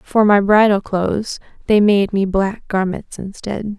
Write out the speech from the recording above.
For my bridal clothes, they made me black garments instead.